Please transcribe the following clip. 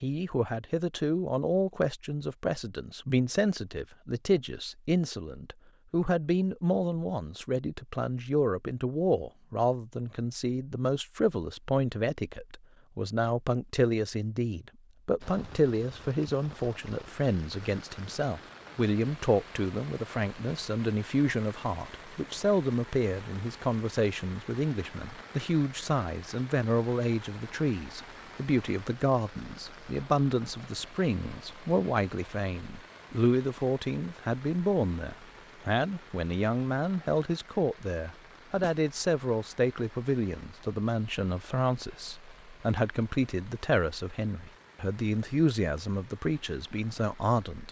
he who had hitherto on all questions of precedence been sensitive, litigious, insolent, who had been more than once ready to plunge Europe into war rather than concede the most frivolous point of etiquette, was now punctilious indeed, but punctilious for his unfortunate friends against himself. William talked to them with a frankness and an effusion of heart which seldom appeared in his conversations with Englishmen. The huge size and venerable age of the trees, the beauty of the gardens, the abundance of the springs, were widely famed. Louis XIV had been born there, had, when a young man, held his court there, had added several stately pavilions to the mansion of Francis, and had completed the terrace of Henry. Had the enthusiasm of the preachers been so ardent